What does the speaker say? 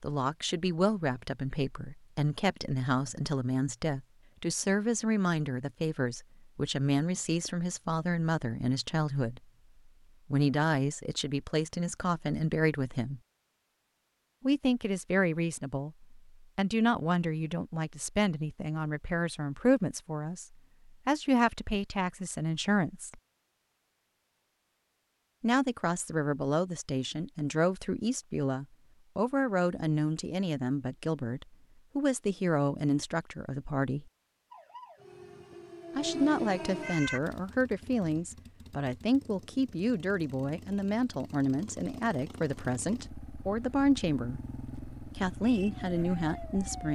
The lock should be well wrapped up in paper and kept in the house until a man's death, to serve as a reminder of the favors which a man receives from his father and mother in his childhood. When he dies, it should be placed in his coffin and buried with him. We think it is very reasonable, and do not wonder you don't like to spend anything on repairs or improvements for us, as you have to pay taxes and insurance. Now they crossed the river below the station and drove through East Beulah, over a road unknown to any of them but Gilbert, who was the hero and instructor of the party. I should not like to offend her or hurt her feelings, but I think we'll keep you, Dirty Boy, and the mantel ornaments in the attic for the present, or the barn chamber. Kathleen had a new hat in the spring.